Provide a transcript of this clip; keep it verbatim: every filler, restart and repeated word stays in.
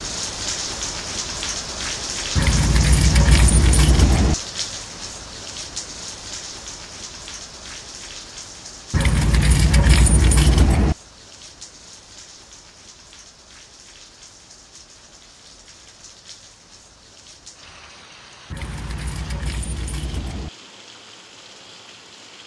(no speech)